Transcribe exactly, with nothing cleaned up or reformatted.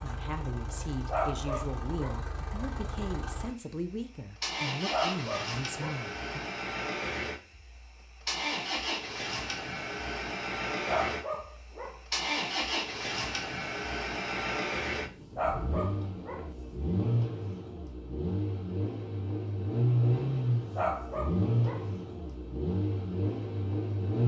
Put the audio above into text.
not having received his usual meal, the bird became sensibly weaker and looked inward once more.